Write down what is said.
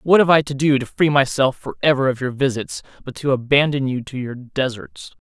What have I to do to free myself forever of your visits, but to abandon you to your deserts?